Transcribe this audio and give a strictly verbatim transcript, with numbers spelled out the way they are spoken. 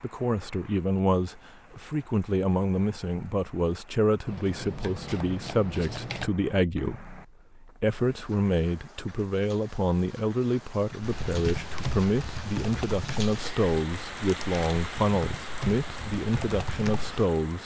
The chorister even was frequently among the missing, but was charitably supposed to be subject to the ague. Efforts were made to prevail upon the elderly part of the parish to permit the introduction of stoves with long funnels. Permit the introduction of stoves